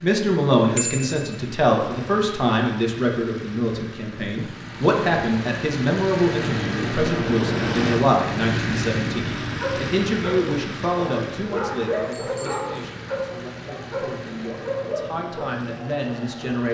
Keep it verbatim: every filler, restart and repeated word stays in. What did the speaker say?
Mister Malone has consented to tell for the first time in this record of the militant campaign what happened at his memorable interview with President Wilson in July nineteen seventeen, an interview which he followed up two months later with his resignation as elected Governor of New York. It's high time that men in this generation